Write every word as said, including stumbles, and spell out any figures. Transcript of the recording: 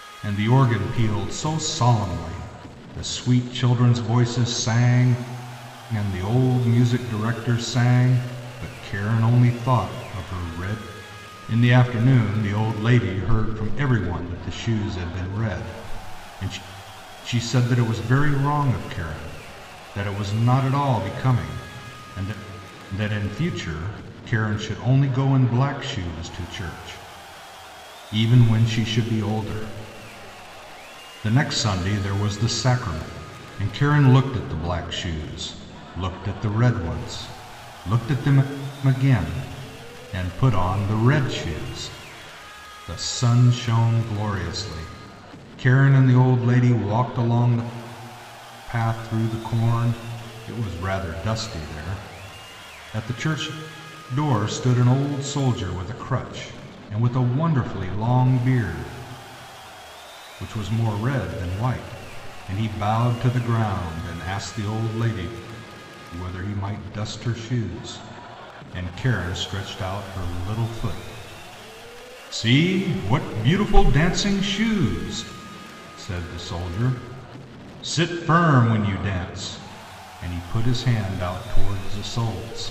and the organ pealed so solemnly, the sweet children's voices sang, and the old music director sang, but Karen only thought of her red. In the afternoon, the old lady heard from everyone that the shoes had been red, and she, she said that it was very wrong of Karen, that it was not at all becoming, and that, that in future Karen should only go in black shoes to church, even when she should be older. The next Sunday there was the sacrament, and Karen looked at the black shoes, looked at the red ones, looked at them again, and put on the red shoes. The sun shone gloriously. Karen and the old lady walked along the path through the corn. It was rather dusty there. At the church door stood an old soldier with a crutch and with a wonderfully long beard, which was more red than white, and he bowed to the ground and asked the old lady whether he might dust her shoes, and Karen stretched out her little foot. "See, what beautiful dancing shoes," said the soldier. "Sit firm when you dance," and he put his hand out towards the soles.